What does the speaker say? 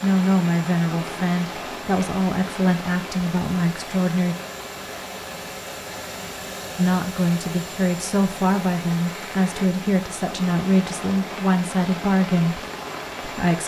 No, my venerable friend. That was all excellent acting about my extraordinary... Not going to be carried so far by them as to adhere to such an outrageously one-sided bargain. I